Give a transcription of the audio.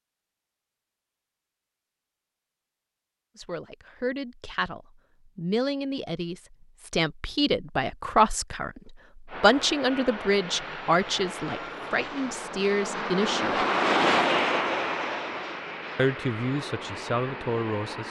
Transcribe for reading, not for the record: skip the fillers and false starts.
Were like herded cattle, milling in the eddies, stampeded by a cross current, bunching under the bridge arches like frightened steers in a shoot. To view such as Salvatore Rosa's